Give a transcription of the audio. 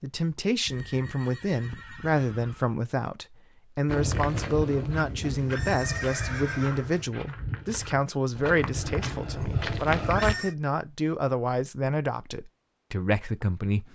The temptation came from within rather than from without, and the responsibility of not choosing the best rested with the individual. This counsel was very distasteful to me, but I thought I could not do otherwise than adopt it. To wreck the company